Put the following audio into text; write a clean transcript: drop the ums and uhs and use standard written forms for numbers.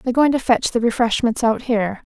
They're going to fetch the refreshments out here.